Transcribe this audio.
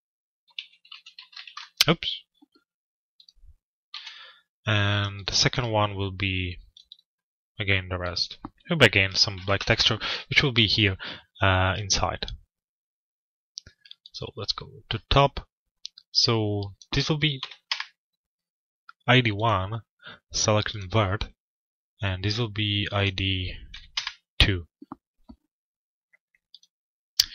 Oops. And the second one will be again the rest. Again some black texture, which will be here inside. So let's go to top. So this will be ID1, select invert, and this will be ID2.